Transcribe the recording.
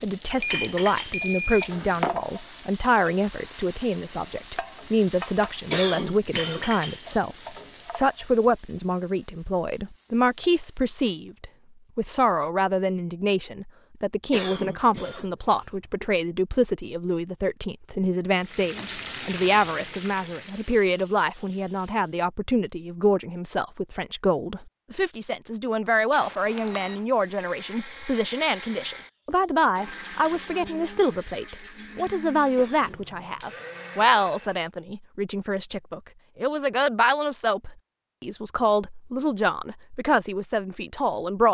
A detestable delight is in approaching downfall, untiring efforts to attain this object, means of seduction no less wicked than the crime itself. Such were the weapons Marguerite employed. The Marquise perceived, with sorrow rather than indignation, that the king was an accomplice in the plot which betrayed the duplicity of Louis XIII in his advanced age, and the avarice of Mazarin at a period of life when he had not had the opportunity of gorging himself with French gold. 50 cents is doing very well for a young man in your generation, position and condition. By the by, I was forgetting the silver plate. What is the value of that which I have? Well, said Anthony, reaching for his checkbook, it was a good bilin of soap. He was called Little John, because he was 7 feet tall and broad.